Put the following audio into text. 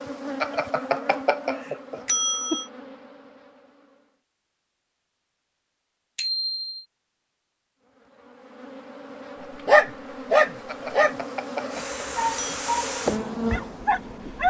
(no speech)